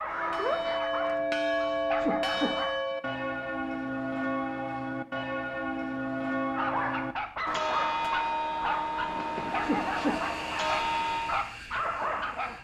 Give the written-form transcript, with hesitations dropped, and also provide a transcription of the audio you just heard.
(no speech)